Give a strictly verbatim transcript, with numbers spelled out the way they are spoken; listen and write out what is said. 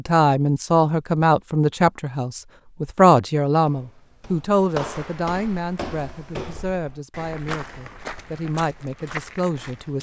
time and saw her come out from the chapter house with Fra Girolamo, who told us that the dying man's breath had been preserved as by a miracle, that he might make a disclosure to his